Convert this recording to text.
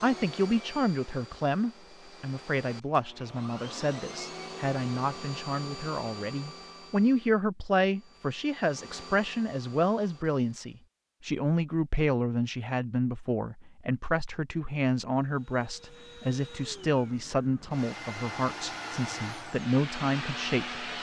I think you'll be charmed with her, Clem." I'm afraid I blushed as my mother said this. Had I not been charmed with her already? When you hear her play, for she has expression as well as brilliancy. She only grew paler than she had been before, and pressed her 2 hands on her breast, as if to still the sudden tumult of her heart's since that no time could shake.